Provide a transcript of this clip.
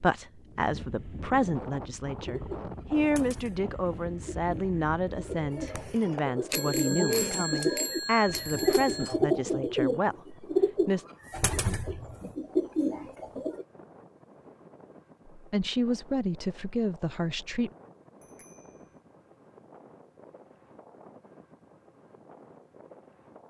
But as for the present legislature, here Mr. Dick Overend sadly nodded assent in advance to what he knew was coming. As for the present legislature, well, and she was ready to forgive the harsh treatment.